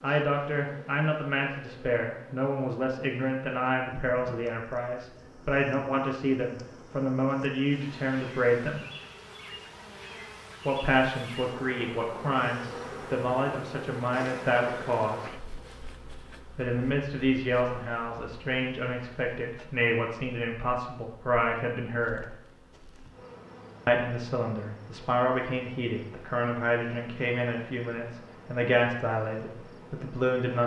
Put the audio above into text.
Aye, Doctor, I am not the man to despair. No one was less ignorant than I of the perils of the enterprise, but I did not want to see them from the moment that you determined to brave them. What passions, what greed, what crimes the knowledge of such a mind as that would cause. But in the midst of these yells and howls, a strange, unexpected, nay, what seemed an impossible cry had been heard. In the cylinder, the spiral became heated, the current of hydrogen came in a few minutes, and the gas dilated, but the balloon did not